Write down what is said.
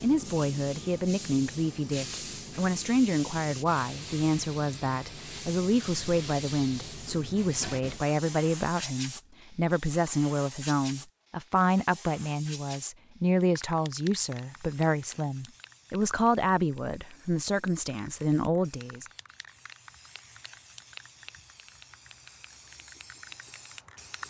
In his boyhood, he had been nicknamed Leafy Dick, and when a stranger inquired why, the answer was that, as a leaf was swayed by the wind, so he was swayed by everybody about him, never possessing a will of his own. A fine, upright man he was, nearly as tall as you, sir, but very slim. It was called Abbeywood, from the circumstance that in old days,